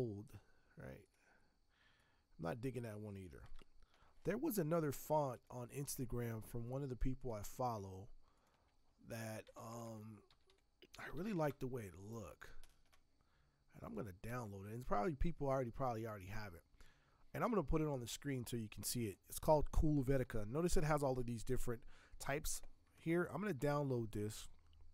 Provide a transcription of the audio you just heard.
right? I'm not digging that one either. There was another font on Instagram from one of the people I follow that I really like the way it look, and I'm gonna download it. And probably people probably already have it, and I'm gonna put it on the screen so you can see it. It's called Cool Helvetica. Notice it has all of these different types here. I'm gonna download this.